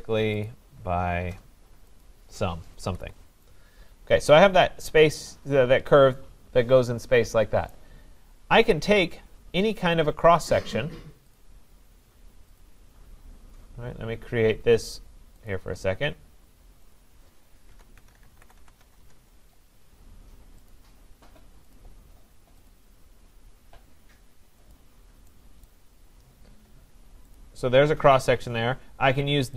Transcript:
by something. Okay, so I have that space, that curve that goes in space like that. I can take any kind of a cross section. All right, let me create this here for a second. So there's a cross section there. I can use